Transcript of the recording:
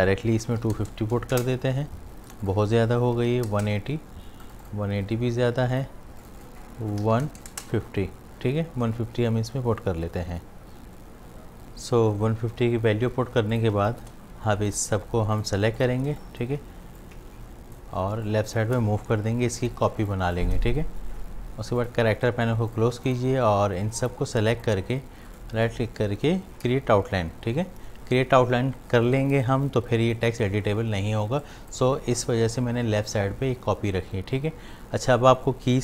Directly इसमें 250 put कर देते हैं। बहुत ज़्यादा हो गई है, 180 भी ज़्यादा है, 150, ठीक है, 150 हम इसमें पुट कर लेते हैं। सो 150 की वैल्यू पुट करने के बाद अब इस सबको हम सेलेक्ट करेंगे, ठीक है, और लेफ़्ट साइड पे मूव कर देंगे, इसकी कॉपी बना लेंगे, ठीक है। उसके बाद कैरेक्टर पैनल को क्लोज़ कीजिए और इन सब को सेलेक्ट करके राइट क्लिक करके क्रिएट आउटलाइन, ठीक है, क्रिएट आउटलाइन कर लेंगे हम, तो फिर ये टेक्स्ट एडिटेबल नहीं होगा। सो इस वजह से मैंने लेफ़्ट साइड पे एक कॉपी रखी है, ठीक है। अच्छा, अब आपको कीज़